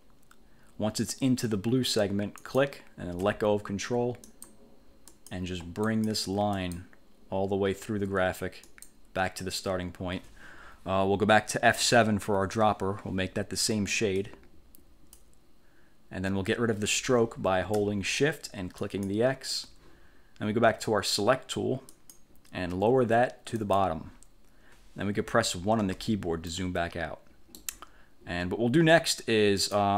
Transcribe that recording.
Once it's into the blue segment, click and then let go of control and just bring this line all the way through the graphic back to the starting point. We'll go back to F7 for our dropper. We'll make that the same shade. And then we'll get rid of the stroke by holding Shift and clicking the X. Then we go back to our select tool and lower that to the bottom. Then we could press 1 on the keyboard to zoom back out. And what we'll do next is